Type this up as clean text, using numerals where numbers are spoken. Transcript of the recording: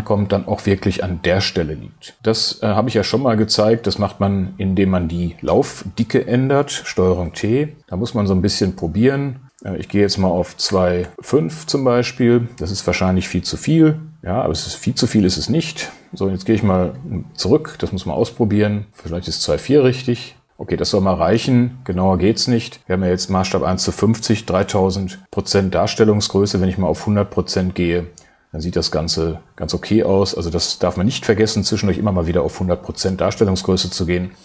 kommt, dann auch wirklich an der Stelle liegt. Das habe ich ja schon mal gezeigt. Das macht man, indem man die Laufdicke ändert, Steuerung T. Da muss man so ein bisschen probieren. Ich gehe jetzt mal auf 2,5 zum Beispiel. Das ist wahrscheinlich viel zu viel. Ja, aber es ist viel zu viel ist es nicht. So, jetzt gehe ich mal zurück. Das muss man ausprobieren. Vielleicht ist 2,4 richtig. Okay, das soll mal reichen. Genauer geht's nicht. Wir haben ja jetzt Maßstab 1:50, 3000% Darstellungsgröße. Wenn ich mal auf 100% gehe, dann sieht das Ganze ganz okay aus. Also das darf man nicht vergessen, zwischendurch immer mal wieder auf 100% Darstellungsgröße zu gehen.